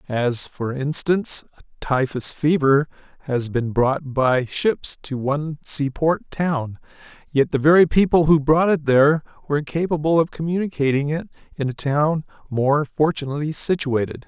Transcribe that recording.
as, for instance, typhus fever has been brought by ships to one seaport town. Yet the very people who brought it there were incapable of communicating it in a town more fortunately situated.